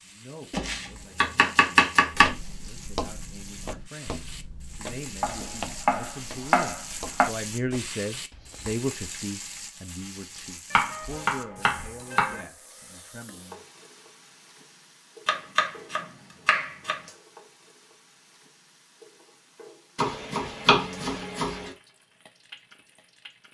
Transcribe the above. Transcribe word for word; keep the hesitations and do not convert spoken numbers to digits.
No. Looks like without naming our friend. To name them would be listen to win. So I merely said they were fifty and we were two. Poor girl, pale as death and trembling.